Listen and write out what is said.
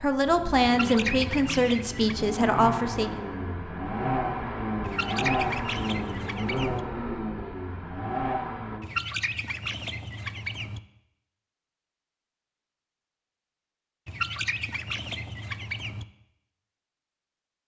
Her little plans and preconcerted speeches had all forsaken her.